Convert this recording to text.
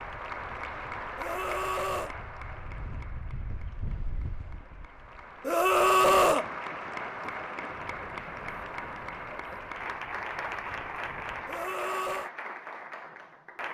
(no speech)